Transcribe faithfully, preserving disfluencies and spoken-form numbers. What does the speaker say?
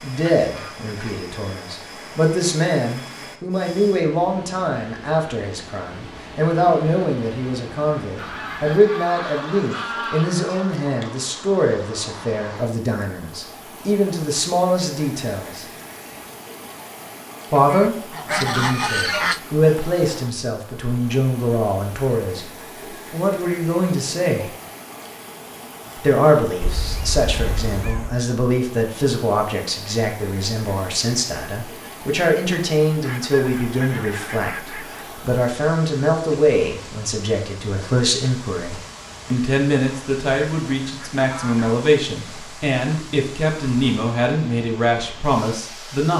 Dead, repeated Torres. But this man, whom I knew a long time after his crime, and without knowing that he was a convict, had written out at length in his own hand the story of this affair of the diamonds, even to the smallest details. Father, said Benito, who had placed himself between Joam Garral and Torres, what were you going to say? There are beliefs, such for example, as the belief that physical objects exactly resemble our sense data, which are entertained until we begin to reflect, but are found to melt away when subjected to a close inquiry. In ten minutes, the tide would reach its maximum elevation, and if Captain Nemo hadn't made a rash promise, the